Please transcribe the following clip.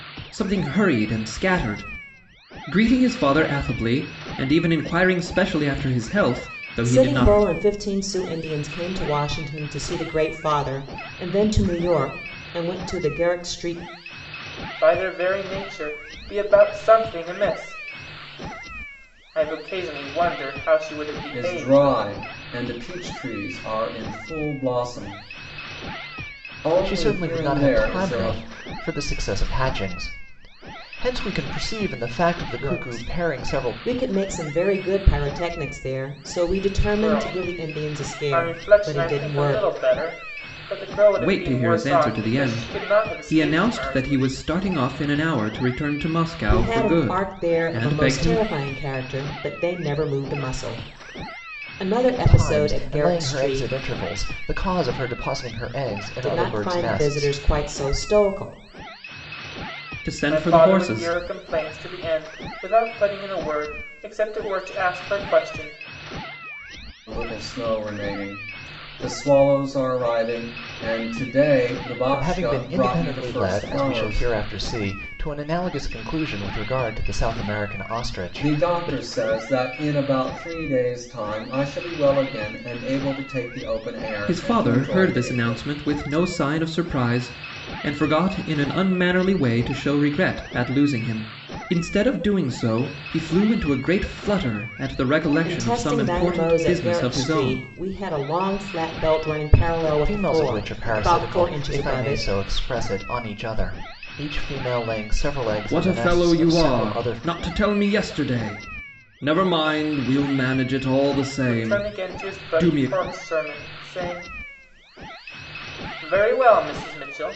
something hurried and scattered. Greeting his father affably, and even inquiring specially after his health, though he did not... Sitting Bull and 15 Sioux Indians came to Washington to see the Great Father, and then to New York, and went to the Garrick Street. By their very nature, be about something amiss. I have occasionally wondered how she would have behaved. It is dry, and the peach trees are in full blossom. She certainly did not have time enough for the successive hatchings. Hence we can perceive in the fact of the cuckoo pairing several... We could make some very good pyrotechnics there, so we determined to give the Indians a scare, but it didn't work. Wait to hear his answer to the end. He announced that he was starting off in an hour to return to Moscow for good, and a most terrifying character, but they never moved a muscle. Another episode at Garrick Street, her eggs at intervals, the cause of her depositing her eggs in other birds' nests. Did not find the visitors quite so stoical. To send for the horses. My father would hear her complaints to the end, without putting in a word, except it were to ask her a question. A little snow remaining. The swallows are arriving, and today the Bob having been independently led, as we shall hereafter see, to an analogous conclusion with regard to the South American ostrich. The doctor says that in about 3 days' time I shall be well again and able to take the open air. His father heard this announcement with no sign of surprise, and forgot in an unmannerly way to show regret at losing him. Instead of doing so, he flew into a great flutter at the recollection of some important business of his own. We had a long flat belt running parallel with the floor, about 4 inches above it. If I may so express it, on each other. Each female laying several eggs. What a fellow you are, not to tell me yesterday. Never mind, we'll manage it all the same. Do me a sermon, saying, "Very well, Mrs. Mitchell.